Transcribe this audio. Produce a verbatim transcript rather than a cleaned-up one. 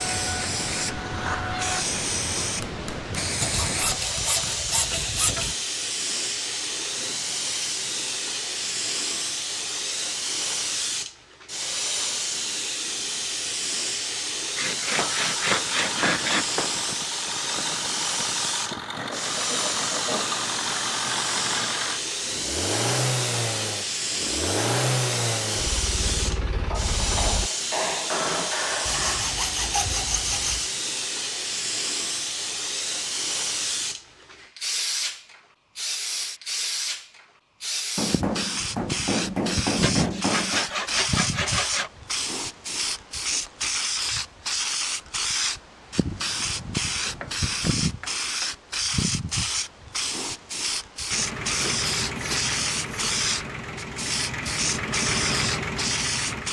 (no speech)